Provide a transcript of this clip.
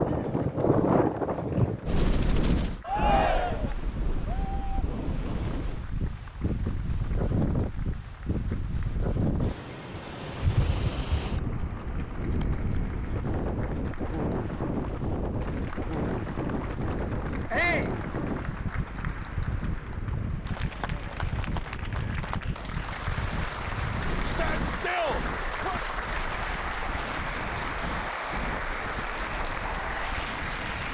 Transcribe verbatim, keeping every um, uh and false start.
(no speech)